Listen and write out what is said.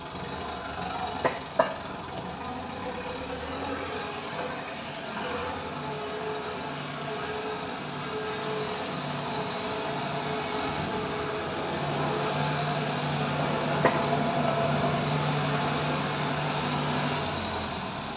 (no speech)